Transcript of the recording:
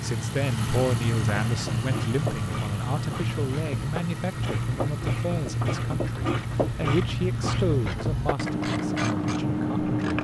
Since then, poor Niels Anderson went limping on an artificial leg manufactured from one of the fairs of his country, and which he extols as a masterpiece of Norwegian carpentry.